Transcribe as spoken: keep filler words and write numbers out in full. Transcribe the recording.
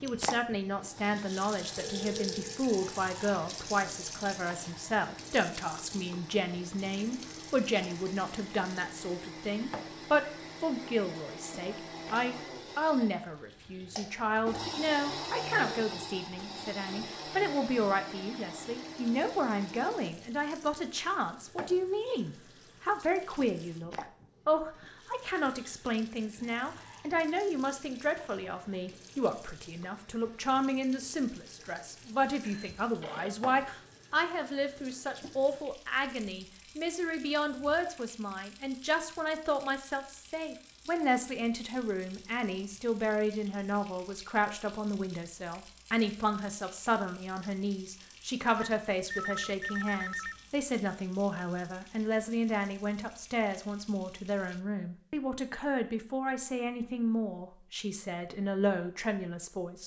He would certainly not stand the knowledge that he had been befooled by a girl twice as clever as himself. "Don't ask me in Jenny's name, for Jenny would not have done that sort of thing. But for Gilroy's sake, I... I'll never refuse you, child." "No, I cannot go this evening," said Annie, "but it will be all right for you, Leslie. You know where I'm going, and I have got a chance." "What do you mean? How very queer you look." "Oh, I cannot explain things now, and I know you must think dreadfully of me." "You are pretty enough to look charming in the simplest dress, but if you think otherwise, why—" "I have lived through such awful agony. Misery beyond words was mine, and just when I thought myself safe." When Leslie entered her room, Annie, still buried in her novel, was crouched up on the window sill. Annie flung herself suddenly on her knees. She covered her face with her shaking hands. They said nothing more, however, and Leslie and Annie went upstairs once more to their own room. "Tell me what occurred before I say anything more," she said in a low, tremulous voice.